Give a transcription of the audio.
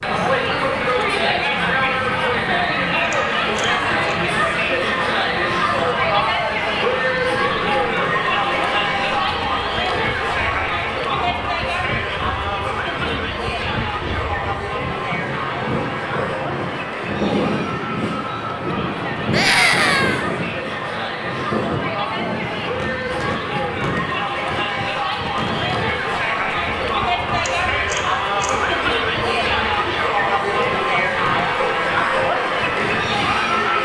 (no speech)